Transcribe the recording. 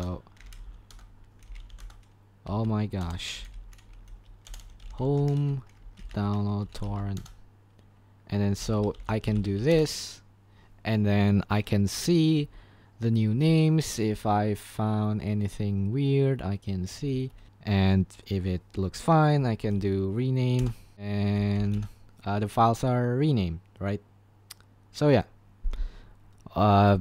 Oh my gosh. Home, download torrent. And then so I can do this, and then I can see the new names. If I found anything weird, I can see, and if it looks fine, I can do rename, and the files are renamed, right? So yeah,